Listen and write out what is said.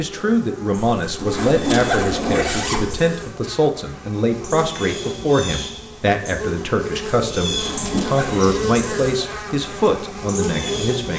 It is true that Romanus was led after his capture to the tent of the Sultan and lay prostrate before him, that after the Turkish custom, the conqueror might place his foot on the neck of his vanquished